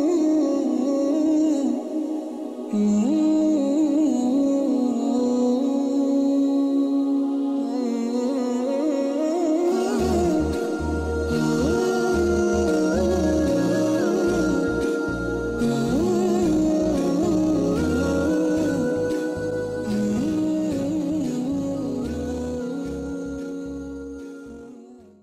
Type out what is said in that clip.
(no speech)